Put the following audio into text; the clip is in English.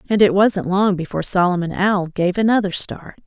and it wasn't long before Solomon Owl gave another start.